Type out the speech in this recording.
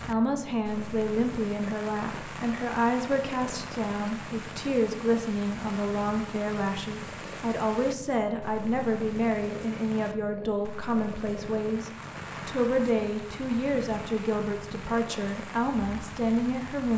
Alma's hands lay limply in her lap, and her eyes were cast down with tears glistening on the long fair lashes. "I'd always said I'd never be married in any of your dull, commonplace ways." 'Tover day, 2 years after Gilbert's departure, Alma, standing at her